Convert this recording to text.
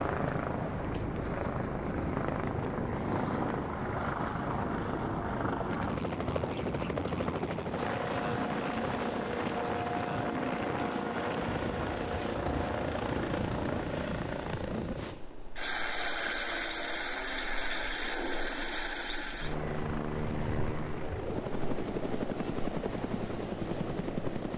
(no speech)